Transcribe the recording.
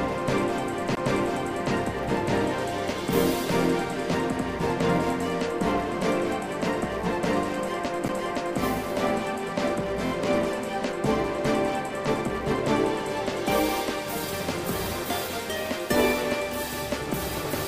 (no speech)